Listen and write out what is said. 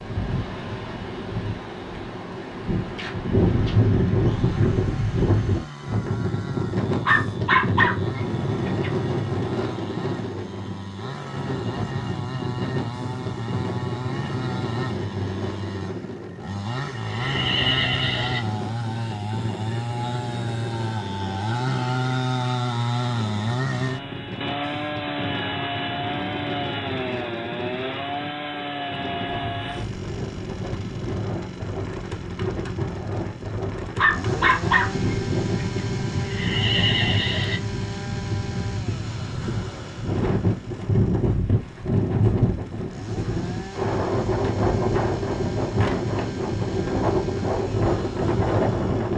(no speech)